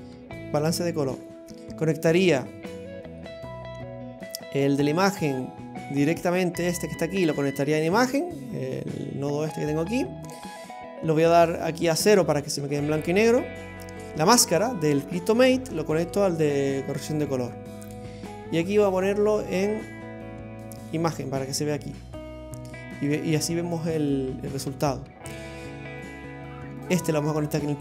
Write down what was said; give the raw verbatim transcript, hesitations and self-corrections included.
balance de color. Conectaría el de la imagen directamente, este que está aquí, lo conectaría en imagen, el nodo este que tengo aquí. Lo voy a dar aquí a cero para que se me quede en blanco y negro. La máscara del CryptoMate lo conecto al de corrección de color. Y aquí voy a ponerlo en imagen para que se vea aquí. Y, y así vemos el, el resultado. Este lo vamos a conectar aquí en el